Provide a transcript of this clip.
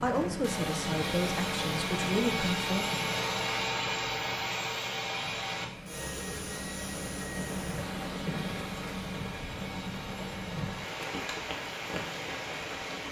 I also set aside those actions which really confront me.